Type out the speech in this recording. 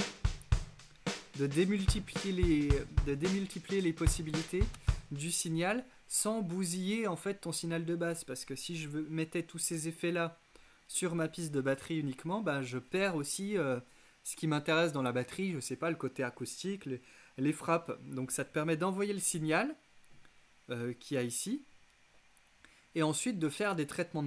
de démultiplier les possibilités du signal sans bousiller en fait ton signal de base, parce que si je mettais tous ces effets là sur ma piste de batterie uniquement, bah, je perds aussi ce qui m'intéresse dans la batterie, je sais pas, le côté acoustique, les frappes. Donc ça te permet d'envoyer le signal qu'il y a ici et ensuite de faire des traitements